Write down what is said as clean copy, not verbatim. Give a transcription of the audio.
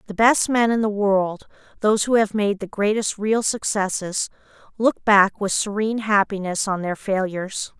The best men in the world, those who have made the greatest real successes, look back with serene happiness on their failures.